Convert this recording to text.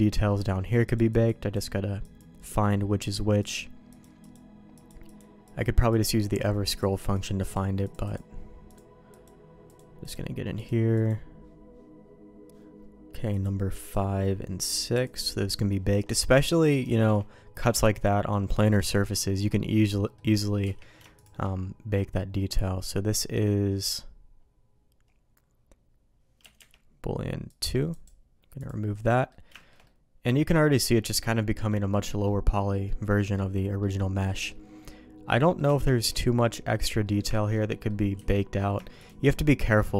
details down here could be baked. I just gotta find which is which. I could probably just use the ever scroll function to find it, but just gonna get in here. Okay, number 5 and 6, those can be baked, especially, you know, cuts like that on planar surfaces. You can easily bake that detail. So this is Boolean 2. I'm gonna remove that. And you can already see it just kind of becoming a much lower poly version of the original mesh. I don't know if there's too much extra detail here that could be baked out. You have to be careful